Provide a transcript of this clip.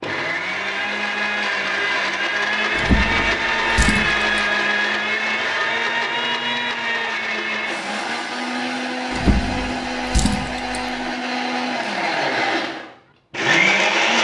(no speech)